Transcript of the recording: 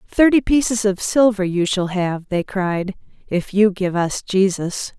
30 pieces of silver you shall have, they cried, if you give us Jesus.